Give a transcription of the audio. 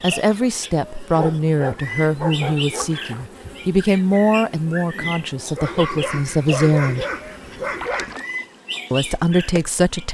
As every step brought him nearer to her whom he was seeking, he became more and more conscious of the hopelessness of his errand. As to undertake such a